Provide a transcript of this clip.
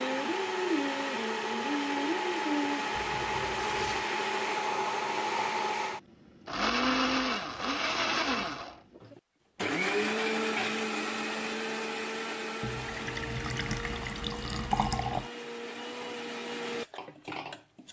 (no speech)